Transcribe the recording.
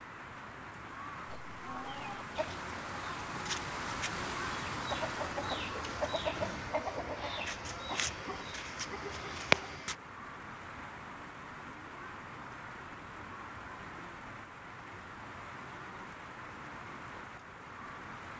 (no speech)